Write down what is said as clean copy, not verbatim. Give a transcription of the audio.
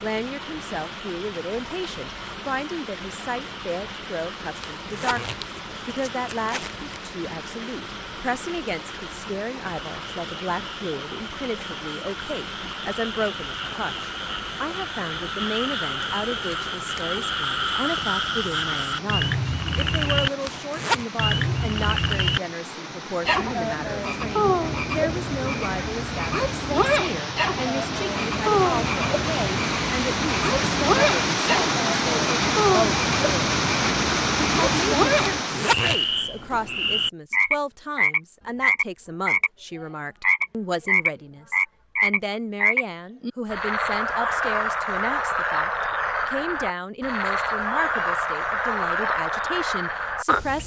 Lanyard himself grew a little impatient, finding that his sight failed to grow accustomed to the darkness, because that last was too absolute, pressing against his staring eyeballs like a black fluid, impenetrably opaque, as unbroken as the hush. I have found it the main event out of which this story springs, and a fact within my own knowledge. If they were a little short in the body, and not very generously proportioned in the matter of training, there was no rival established to sneer, and Miss Chiggy had all her own way, and at least some ability set in favor of the vulgar boy. He had made the trip to the States across the isthmus 12 times, and that takes a month, she remarked, was in readiness. And then Mary Ann, who had been sent upstairs to announce the fact, came down in a most remarkable state of delighted agitation, suppressed